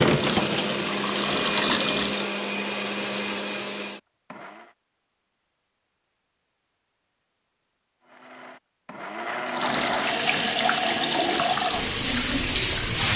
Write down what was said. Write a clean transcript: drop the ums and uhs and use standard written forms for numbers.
(no speech)